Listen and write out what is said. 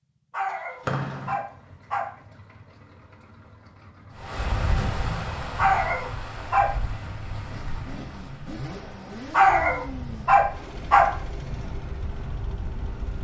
(no speech)